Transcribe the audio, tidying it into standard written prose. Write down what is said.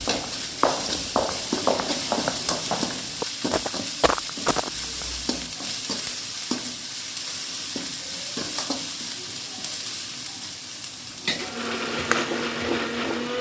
(no speech)